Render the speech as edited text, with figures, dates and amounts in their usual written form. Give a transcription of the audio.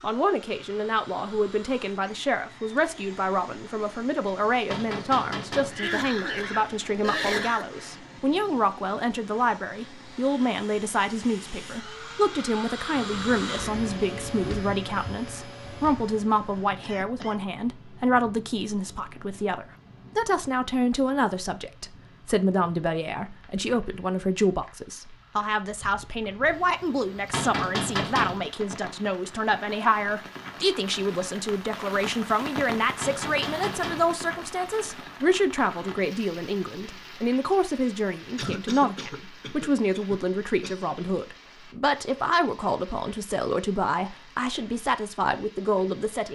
On one occasion, an outlaw who had been taken by the sheriff was rescued by Robin from a formidable array of men-at-arms just as the hangman was about to string him up on the gallows. When young Rockwell entered the library, the old man laid aside his newspaper, looked at him with a kindly grimness on his big, smooth, ruddy countenance, rumpled his mop of white hair with one hand, and rattled the keys in his pocket with the other. "Let us now turn to another subject," said Madame de Belliere, and she opened one of her jewel boxes. "I'll have this house painted red, white, and blue next summer and see if that'll make his Dutch nose turn up any higher. Do you think she would listen to a declaration from me during that 6 or 8 minutes under those circumstances?" Richard traveled a great deal in England, and in the course of his journeying came to Nottingham, which was near the woodland retreat of Robin Hood. "But if I were called upon to sell or to buy, I should be satisfied with the gold of the setting